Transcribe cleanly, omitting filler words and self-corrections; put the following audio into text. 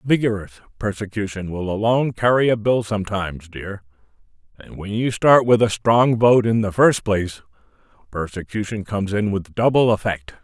Vigorous persecution will alone carry a bill sometimes, dear. And when you start with a strong vote in the first place, persecution comes in with double effect.